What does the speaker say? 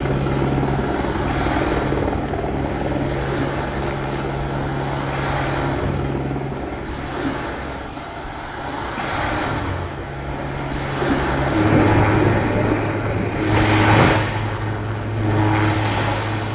(no speech)